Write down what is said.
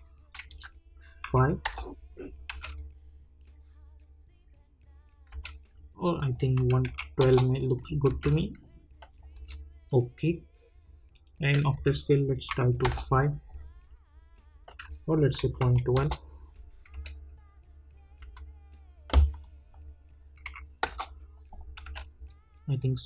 5, or I think 112 looks good to me. Okay, and octave scale, let's try to 5, or let's say 0.12. I think